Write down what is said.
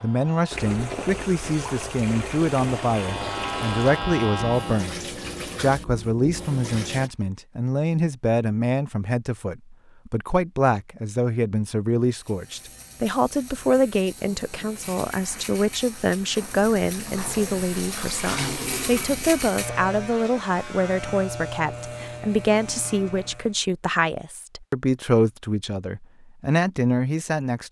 The men rushed in, quickly seized the skin and threw it on the fire, and directly it was all burnt. Jack was released from his enchantment and lay in his bed a man from head to foot, but quite black as though he had been severely scorched. They halted before the gate and took counsel as to which of them should go in and see the lady herself. They took their bows out of the little hut where their toys were kept, and began to see which could shoot the highest. They were betrothed to each other, and at dinner he sat next